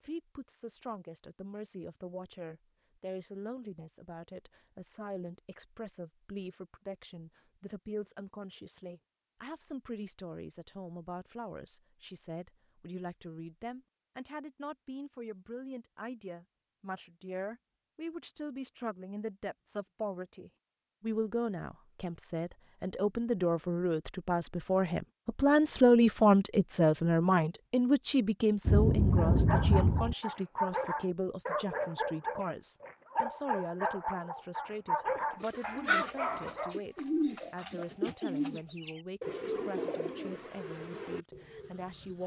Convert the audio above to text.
Sleep puts the strongest at the mercy of the watcher. There is a loneliness about it, a silent, expressive plea for protection that appeals unconsciously. "I have some pretty stories at home about flowers," she said. "Would you like to read them?" And had it not been for your brilliant idea, Mater dear, we would still be struggling in the depths of poverty. "We will go now," Kemp said, and opened the door for Ruth to pass before him. A plan slowly formed itself in her mind, in which she became so engrossed that she unconsciously crossed the cable of the Jackson Street cars. "I'm sorry our little plan is frustrated, but it would be senseless to wait, as there is no telling when he will wake up to gratitude she had ever received," and as she walked